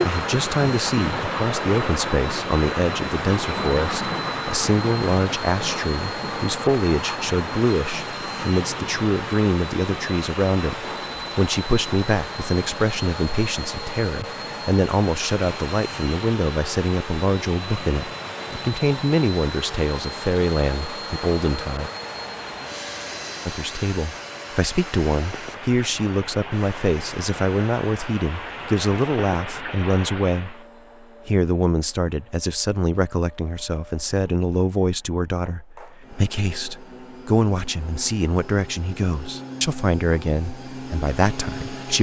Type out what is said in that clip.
I had just time to see, across the open space on the edge of the denser forest, a single large ash tree whose foliage showed bluish amidst the truer green of the other trees around it, when she pushed me back with an expression of impatience and terror, and then almost shut out the light from the window by setting up a large old book in it that contained many wondrous tales of fairyland and olden time. Arthur's table. If I speak to one, he or she looks up in my face as if I were not worth heeding, gives a little laugh, and runs away. Here the woman started, as if suddenly recollecting herself, and said in a low voice to her daughter, "Make haste. Go and watch him, and see in what direction he goes. I shall find her again, and by that time she